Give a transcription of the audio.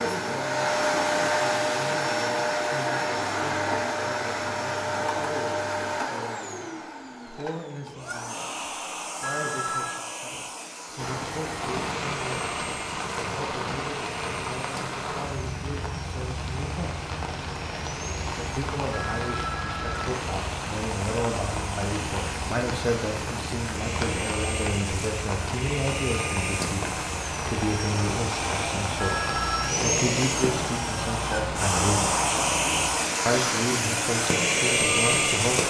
Might have said that it seemed likely no longer in possession of any ideas from the sea to be of any use of some sort, but to deeply steep in some self and movement. Christ read his face up to the ground to hope